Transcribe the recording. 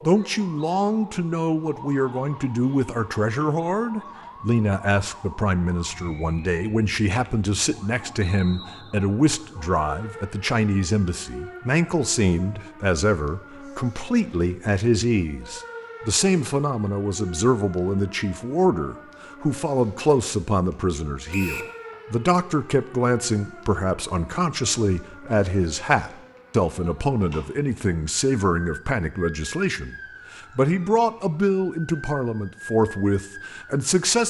"Don't you long to know what we are going to do with our treasure hoard?" Lena asked the Prime Minister one day when she happened to sit next to him at a whist drive at the Chinese embassy. Mankell seemed, as ever, completely at his ease. The same phenomena was observable in the chief warder, who followed close upon the prisoner's heel. The doctor kept glancing, perhaps unconsciously, at his hat, himself an opponent of anything savoring of panic legislation. But he brought a bill into Parliament forthwith and successfully